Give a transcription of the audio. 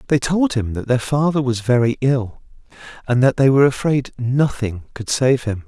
They told him that their father was very ill, and that they were afraid nothing could save him.